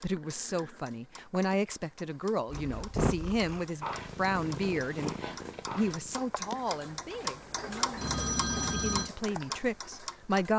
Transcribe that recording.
But it was so funny when I expected a girl, you know, to see him with his brown beard, and he was so tall and big. He was beginning to play me tricks. My God.